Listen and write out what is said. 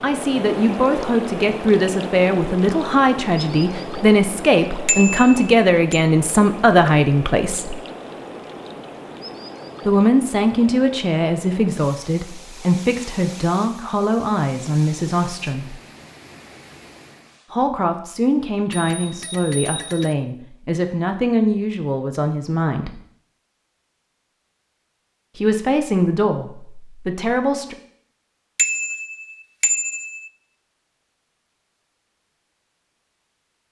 I see that you both hope to get through this affair with a little high tragedy, then escape and come together again in some other hiding place. The woman sank into a chair as if exhausted and fixed her dark, hollow eyes on Mrs. Ostrom. Holcroft soon came driving slowly up the lane, as if nothing unusual was on his mind. He was facing the door. The terrible